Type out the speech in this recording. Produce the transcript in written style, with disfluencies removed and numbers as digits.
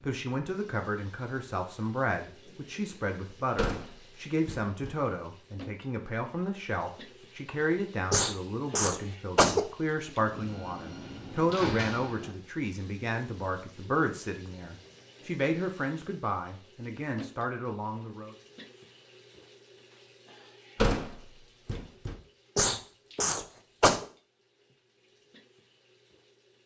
So she went to the cupboard and cut herself some bread, which she spread with butter. She gave some to Toto, and taking a pail from the shelf, she carried it down to the little brook and filled it with clear, sparkling water. Toto ran over to the trees and began to bark at the birds sitting there. She bade her friends goodbye and again started along the road.